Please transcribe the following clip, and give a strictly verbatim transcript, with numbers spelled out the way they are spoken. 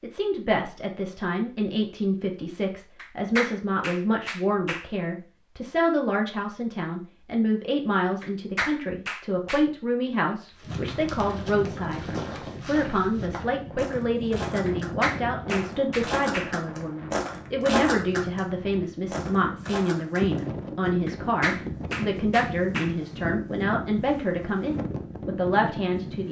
It seemed best at this time, in eighteen fifty-six, as Missus Mott was much worn with care, to sell the large house in town and move eight miles into the country to a quaint, roomy house which they called Roadside. Whereupon the slight Quaker lady of seventy walked out and stood beside the colored woman. It would never do to have the famous Missus Mott seen in the rain on his car. The conductor, in his turn, went out and begged her to come in, with the left hand to the